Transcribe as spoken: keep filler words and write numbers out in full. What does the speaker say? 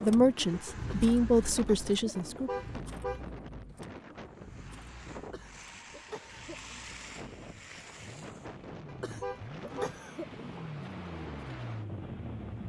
The merchants, being both superstitious and scrupulous.